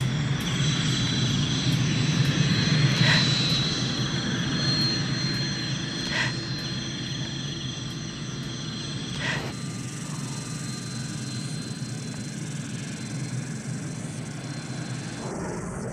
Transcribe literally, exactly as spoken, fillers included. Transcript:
(no speech)